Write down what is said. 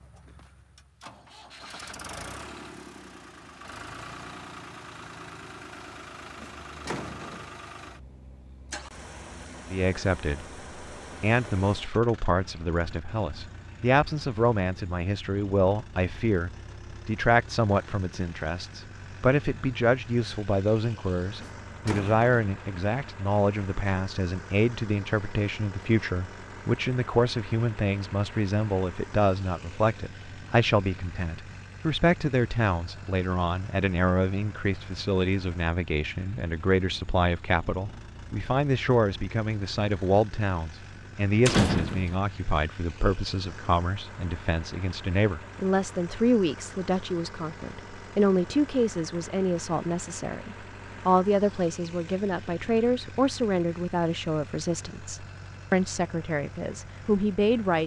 Be accepted, and the most fertile parts of the rest of Hellas. The absence of romance in my history will, I fear, detract somewhat from its interests, but if it be judged useful by those inquirers who desire an exact knowledge of the past as an aid to the interpretation of the future, which in the course of human things must resemble if it does not reflect it, I shall be content. With respect to their towns, later on, at an era of increased facilities of navigation and a greater supply of capital, we find the shores becoming the site of walled towns, and the isthmuses being occupied for the purposes of commerce and defense against a neighbor. In less than 3 weeks, the duchy was conquered. In only 2 cases was any assault necessary. All the other places were given up by traders or surrendered without a show of resistance. French secretary of his, whom he bade write